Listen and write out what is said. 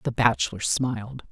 The bachelor smiled.